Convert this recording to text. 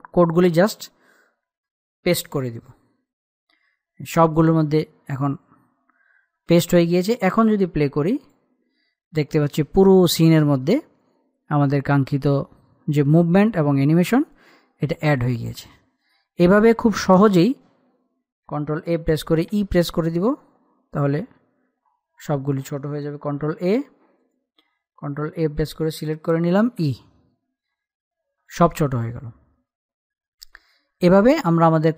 কোডগুলি just paste করে দিব। সবগুলোর মধ্যে এখন পেস্ট হয়ে গিয়েছে। এখন যদি প্লে করি দেখতে পাচ্ছি পুরো সিনের মধ্যে আমাদের কাঙ্ক্ষিত যে মুভমেন্ট এবং অ্যানিমেশন এটা অ্যাড হয়ে গিয়েছে। এভাবে খুব সহজেই কন্ট্রোল এ প্রেস করে ই প্রেস করে দিব, তাহলে সবগুলি ছোট হয়ে যাবে। কন্ট্রোল এ প্রেস করে সিলেক্ট করে নিলাম, ই, সব ছোট হয়ে গেল। এভাবে আমরা আমাদের